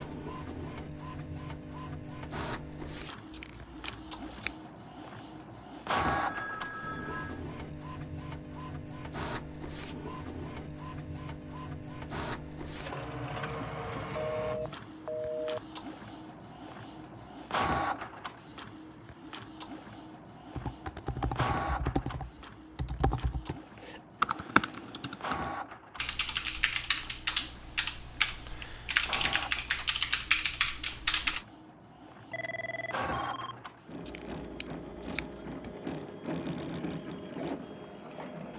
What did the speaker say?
(no speech)